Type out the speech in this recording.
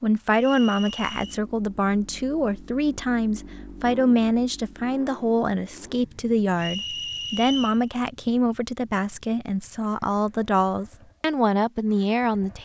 When Fido and Mama Cat had circled the barn 2 or 3 times, Fido managed to find the hole and escape to the yard. Then Mama Cat came over to the basket and saw all the dolls, and one up in the air on the